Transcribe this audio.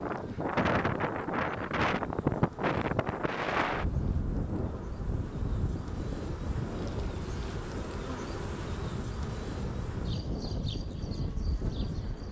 (no speech)